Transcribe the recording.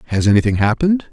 Has anything happened?